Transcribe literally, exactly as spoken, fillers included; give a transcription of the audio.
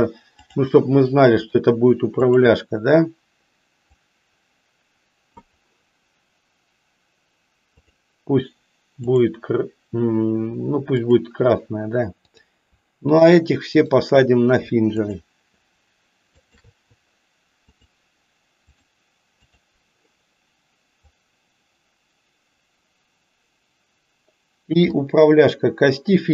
Ну, чтобы мы знали, что это будет управляшка, да? Пусть будет, ну, пусть будет красная, да? Ну, а этих все посадим на финджеры. И управляшка кости